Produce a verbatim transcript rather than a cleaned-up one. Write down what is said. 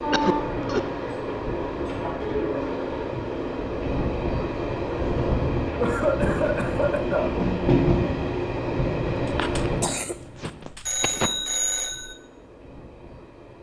(no speech)